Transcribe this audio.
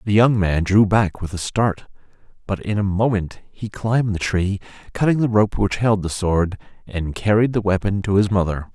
The young man drew back with a start, but in a moment he climbed the tree, cutting the rope which held the sword, and carried the weapon to his mother.